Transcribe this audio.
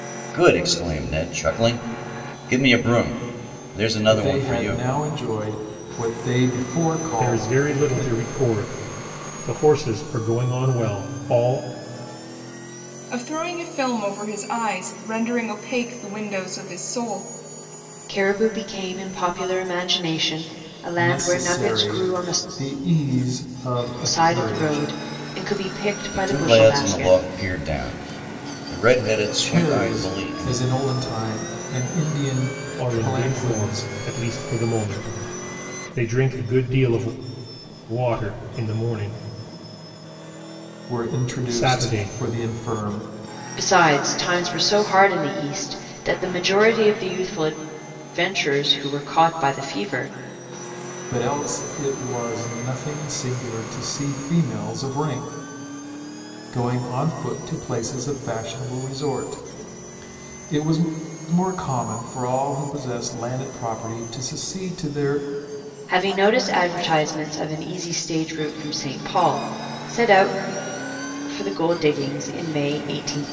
Good, exclaimed Ned, chuckling. Give me a broom. There's another one for you. They had now enjoyed what they before called... There is very little to record. The horses are going on well. All... Of throwing a film over his eyes, rendering opaque the windows of his soul. Caribou became in popular imagination a land where nuggets grew on the side of the road and could be picked by the bushel basket. 2 lads in the loft peered down. The red-headed, sweet-eyed bully... As in olden time, an Indian are in good forms, at least for the moment. They drink a good deal of water in the morning. Were introduced Saturday for the infirm. Besides, times were so hard in the East that the majority of the youthful adventurers who were caught by the fever. But else it was nothing singular to see females of rank going on foot to places of fashionable resort. It was more common for all who possessed landed property to secede to their... Having noticed advertisements of an easy stage route from St. Paul, set out for the gold diggings in May 18th.